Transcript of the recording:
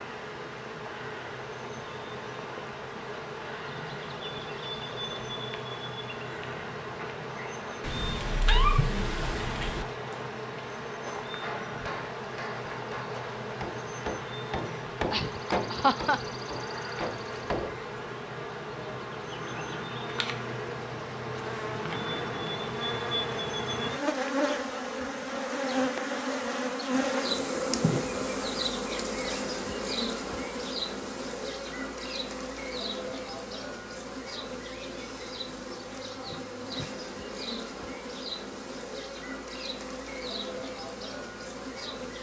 (no speech)